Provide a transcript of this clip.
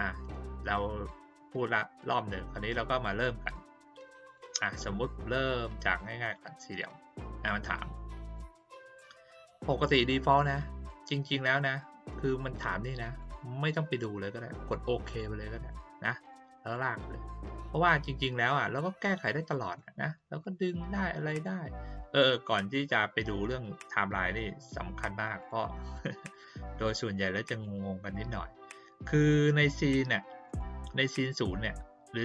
เราพูดละรอบหนึ่งคราวนี้เราก็มาเริ่มกันสมมุติเริ่มจากง่ายๆกันสี่เหลี่ยมมันถามปกติ default นะจริงๆแล้วนะคือมันถามนี่นะไม่ต้องไปดูเลยก็ได้กดโอเคไปเลยก็ได้นะแล้วลากเลยเพราะว่าจริงๆแล้วเราก็แก้ไขได้ตลอดนะแล้วก็ดึงได้อะไรได้ก่อนที่จะไปดูเรื่องไทม์ไลน์นี่สำคัญมากเพราะ โดยส่วนใหญ่แล้วจะงงกันนิดหน่อยคือในซีน0เนี่ย